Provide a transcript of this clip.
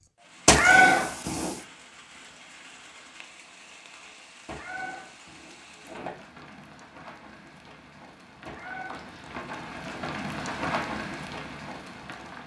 (no speech)